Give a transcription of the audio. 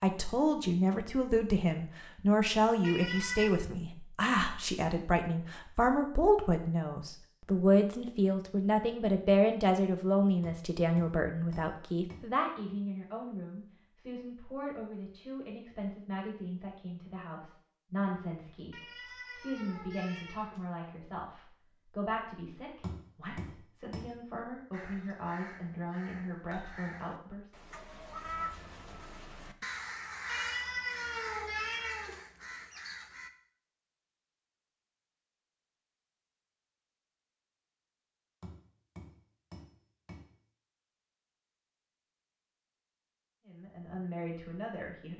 I told you never to allude to him, nor shall you if you stay with me. Ah!" she added, brightening, "Farmer Boldwood knows." The woods and fields were nothing but a barren desert of loneliness to Daniel Burton without Keith. That evening in her own room Susan pored over the 2 inexpensive magazines that came to the house. Nonsense, Keith. Susan was beginning to talk more like herself. Go back to be sick? What? Said the young farmer, opening her eyes and drawing in her breath for an outburst. And unmarried to another, he had